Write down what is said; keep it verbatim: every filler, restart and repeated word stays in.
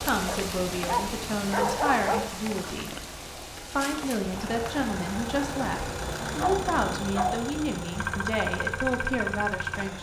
Come, said Beauville, with a tone of entire incredulity. Five million to that gentleman who just left. You will bow to me as though he knew me. Indeed, it will appear rather strange